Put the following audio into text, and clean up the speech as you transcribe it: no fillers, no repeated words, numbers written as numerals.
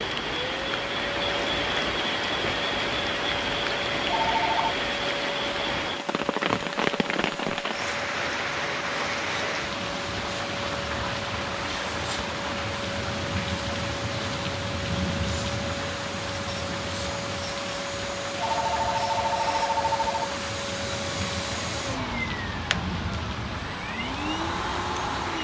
(no speech)